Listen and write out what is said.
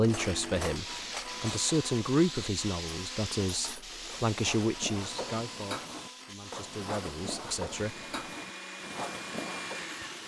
interest for him, and a certain group of his novels, that is, Lancashire Witches, Guy Fawkes, The Manchester Rebels, etc.,